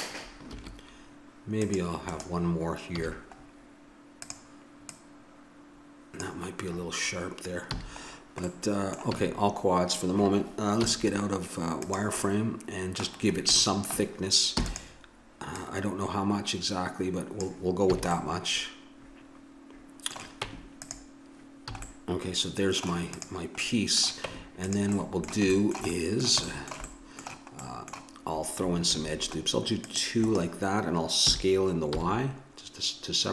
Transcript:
Maybe I'll have one more here. That might be a little sharp there. But okay, all quads for the moment. Let's get out of wireframe and just give it some thickness. I don't know how much exactly, but we'll go with that much. Okay, so there's my piece. And then what we'll do is I'll throw in some edge loops. I'll do 2 like that, and I'll scale in the Y just to separate.